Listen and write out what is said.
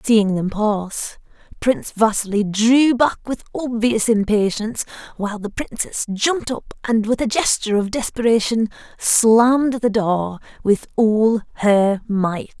Seeing them pause, Prince Vasily drew back with obvious impatience, while the princess jumped up and, with a gesture of desperation, slammed the door with all her might.